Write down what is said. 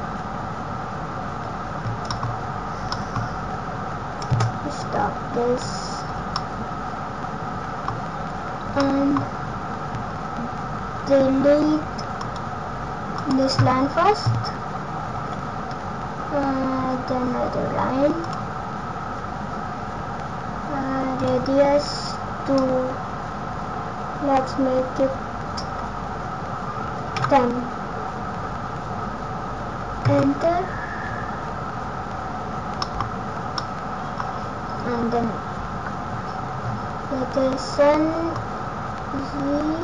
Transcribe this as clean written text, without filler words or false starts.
Stop this. Delete this line first. Then another line. Radius to, let's make it 10. Enter. And then let the sun Z